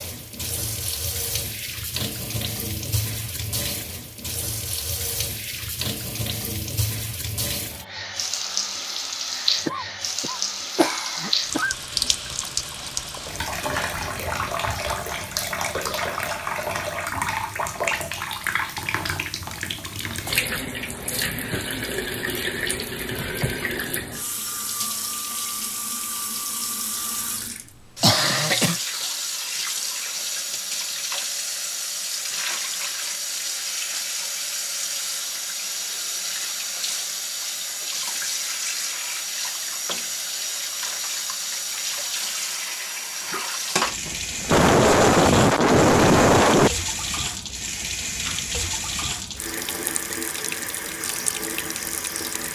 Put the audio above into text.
(no speech)